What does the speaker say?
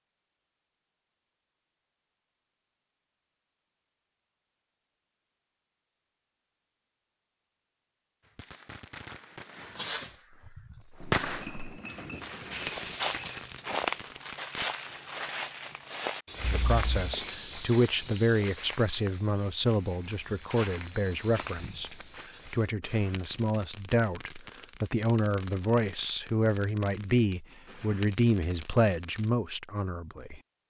The process to which the very expressive monosyllable just recorded bears reference, to entertain the smallest doubt that the owner of the voice, whoever he might be, would redeem his pledge most honorably.